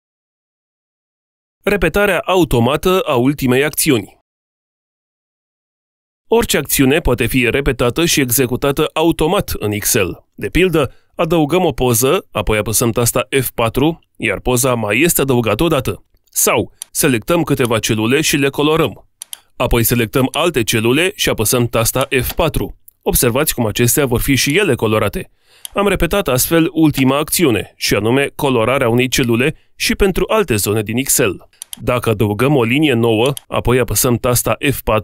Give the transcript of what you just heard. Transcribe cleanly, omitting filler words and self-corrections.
Repetarea automată a ultimei acțiuni. Orice acțiune poate fi repetată și executată automat în Excel. De pildă, adăugăm o poză, apoi apăsăm tasta F4, iar poza mai este adăugată odată. Sau selectăm câteva celule și le colorăm. Apoi selectăm alte celule și apăsăm tasta F4. Observați cum acestea vor fi și ele colorate. Am repetat astfel ultima acțiune, și anume colorarea unei celule și pentru alte zone din Excel. Dacă adăugăm o linie nouă, apoi apăsăm tasta F4,